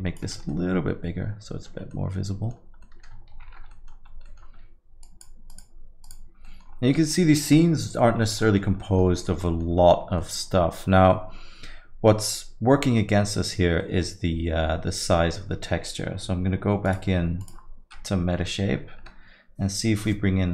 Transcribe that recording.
Make this a little bit bigger so it's a bit more visible. And you can see these scenes aren't necessarily composed of a lot of stuff. Now, what's working against us here is the size of the texture. So I'm going to go back in to Metashape and see if we bring in